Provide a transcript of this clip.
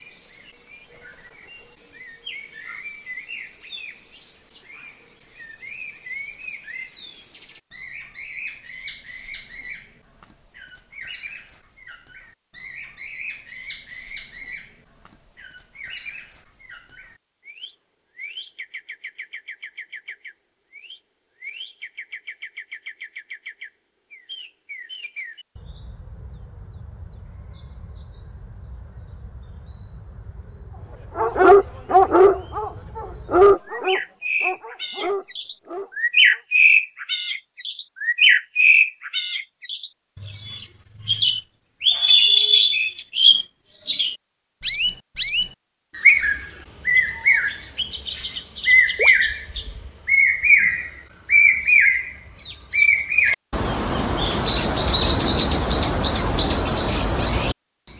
(no speech)